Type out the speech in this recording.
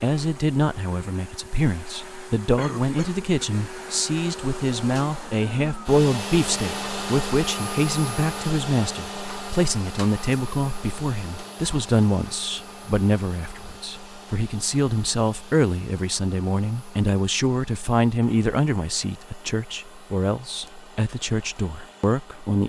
As it did not, however, make its appearance, the dog went into the kitchen, seized with his mouth a half-broiled beefsteak, with which he hastened back to his master, placing it on the tablecloth before him. This was done once, but never afterwards, for he concealed himself early every Sunday morning, and I was sure to find him either under my seat at church or else at the church door. Work on the